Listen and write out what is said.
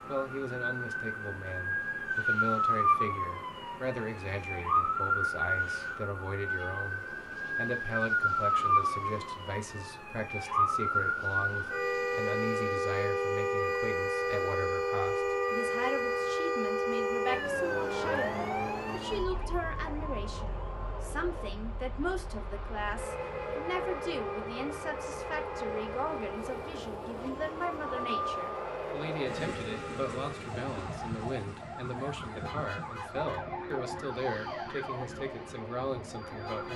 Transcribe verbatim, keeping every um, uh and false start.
Well, he was an unmistakable man, with a military figure, rather exaggerated with bulbous eyes that avoided your own, and a pallid complexion that suggested vices practiced in secret, along with an uneasy desire for making acquaintance at whatever cost. This height of achievement made Rebecca somewhat shy, but she looked her admiration, something that most of the class could never do with the unsatisfactory organs of vision given them by Mother Nature. The lady attempted it, but lost her balance in the wind and the motion of the car, and fell. He was still there, taking his tickets and growling something about